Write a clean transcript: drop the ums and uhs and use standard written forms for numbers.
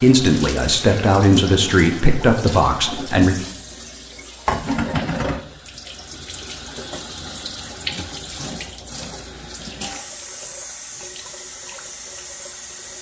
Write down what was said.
Instantly, I stepped out into the street, picked up the box, and